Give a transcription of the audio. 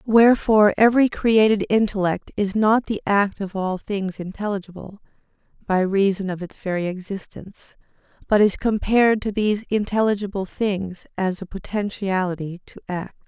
Wherefore every created intellect is not the act of all things intelligible, by reason of its very existence, but is compared to these intelligible things as a potentiality to act.